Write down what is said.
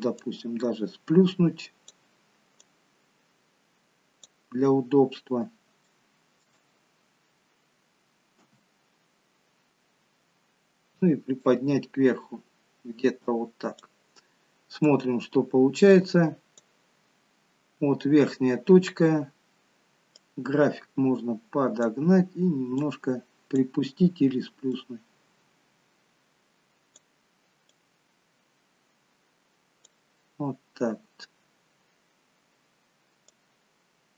допустим, даже сплюснуть для удобства. Ну и приподнять кверху, где-то вот так. Смотрим, что получается. Вот верхняя точка. График можно подогнать и немножко припустить или сплюснуть. Вот так.